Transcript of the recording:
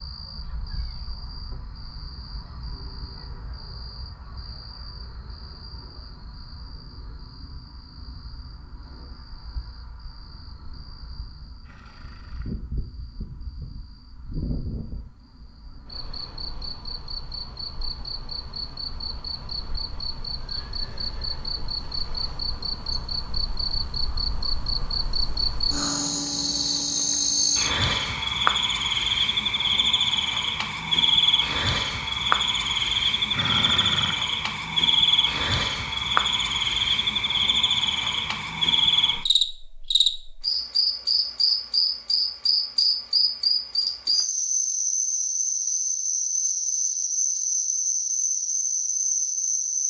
(no speech)